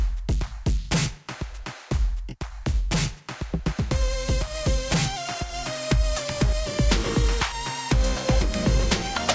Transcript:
(no speech)